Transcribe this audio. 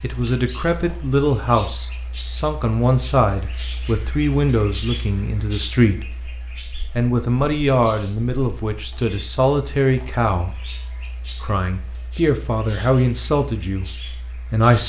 It was a decrepit little house, sunk on one side, with 3 windows looking into the street, and with a muddy yard in the middle of which stood a solitary cow, crying, "Dear father, how he insulted you!" And I